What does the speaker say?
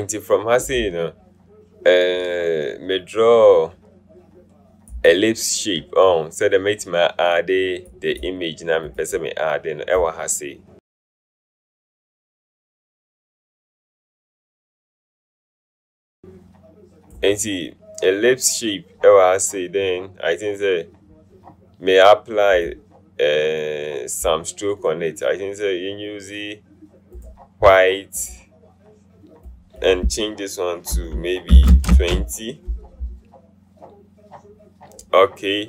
From Hassan, me draw ellipse shape on so the mate may add the image na me person me add in ewa Hassan. And see ellipse shape ewa Hassan, then I think say may apply some stroke on it. I think say you use white and change this one to maybe 20. Okay.